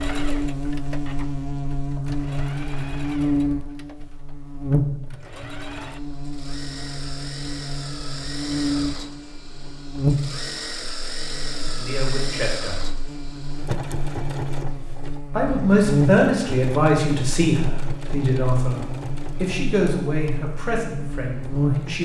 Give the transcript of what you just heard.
Near Winchester. I would most earnestly advise you to see her, pleaded Arthur. If she goes away in her present frame, she